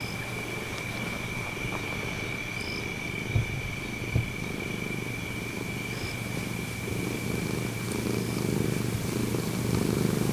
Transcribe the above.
(no speech)